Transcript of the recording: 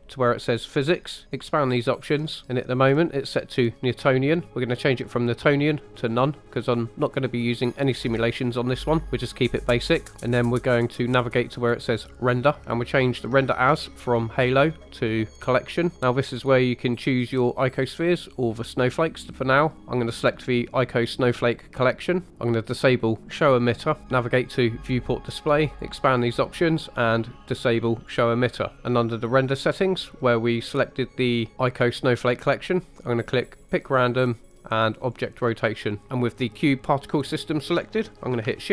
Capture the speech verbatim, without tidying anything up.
to where it says physics, expand these options, and at the moment it's set to Newtonian. We're going to change it from Newtonian to none, because I'm not going to be using any simulations on this one. We'll just keep it basic, and then we're going to navigate to where it says render, and we'll change the render as from Halo to collection. Now this is where you can choose your icospheres or the snowflakes. For now, I'm going to select the Ico Snowflake collection. I'm going to disable show emitter, navigate to viewport display, expand these options, and disable show emitter. And under the render settings, where we selected the Ico Snowflake collection, I'm going to click pick random and object rotation, and with the cube particle system selected, I'm going to hit shift